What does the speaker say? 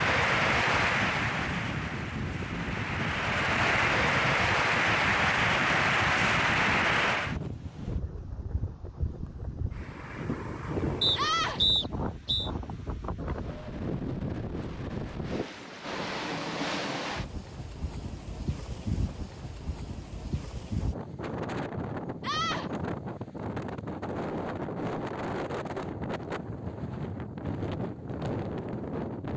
(no speech)